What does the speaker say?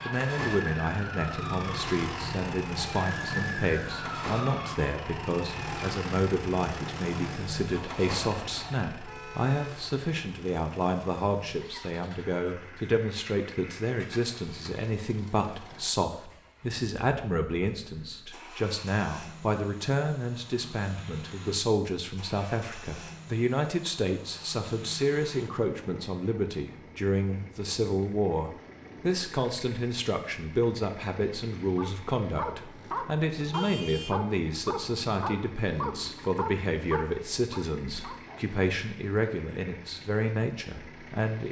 The men and women I have met upon the streets and in the spikes and pegs are not there because, as a mode of life it may be considered a soft snap. I have sufficiently outlined the hardships they undergo to demonstrate that their existence is anything but soft. This is admirably instanced just now by the return and disbandment of the soldiers from South Africa. The United States suffered serious encroachments on liberty during the Civil War. This constant instruction builds up habits and rules of conduct, and it is mainly upon these that society depends for the behavior of its citizens. Occupation irregular in its very nature, and